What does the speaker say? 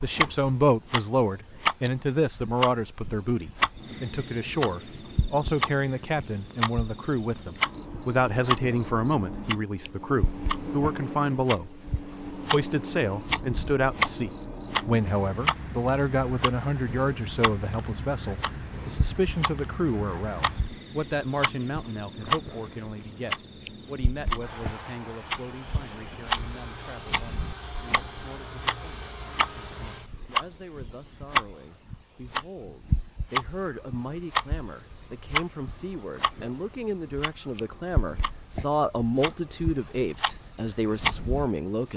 The ship's own boat was lowered, and into this the marauders put their booty, and took it ashore, also carrying the captain and one of the crew with them. Without hesitating for a moment, he released the crew, who were confined below, hoisted sail, and stood out to sea. When, however, the latter got within 100 yards or so of the helpless vessel, the suspicions of the crew were aroused. What that Martian mountain elk had hoped for can only be guessed. What he met with was a tangle of floating finery carrying him down the track of London. As they were thus sorrowing, behold, they heard a mighty clamor that came from seaward, and looking in the direction of the clamor, saw a multitude of apes as they were swarming locusts.